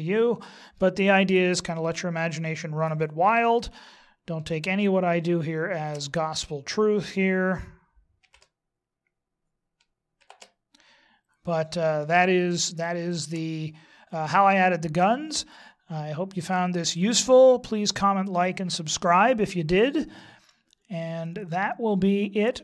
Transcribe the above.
you. But the idea is kind of let your imagination run a bit wild. Don't take any of what I do here as gospel truth here. But that is the how I added the guns. I hope you found this useful. Please comment, like, and subscribe if you did. And that will be it